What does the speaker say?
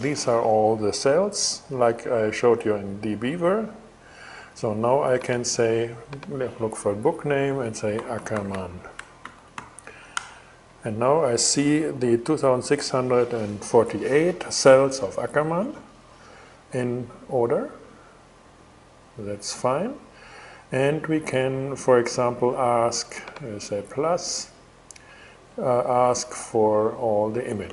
These are all the cells, like I showed you in dbeaver. So now I can say, look for book name and say Ackermann. And now I see the 2648 cells of Ackermann in order. That's fine. And we can, for example, ask, say plus, ask for all the images.